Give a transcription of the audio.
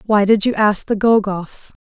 Why did you ask the Gogoffs?